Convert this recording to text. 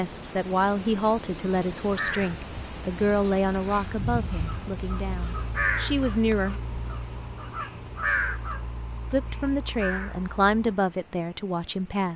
That while he halted to let his horse drink, the girl lay on a rock above him, looking down. She was nearer, slipped from the trail, and climbed above it there to watch him pass.